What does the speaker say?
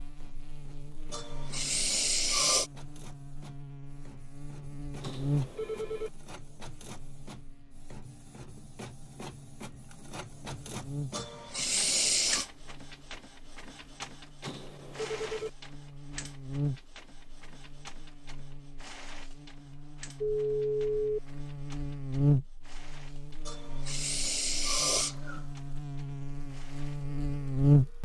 (no speech)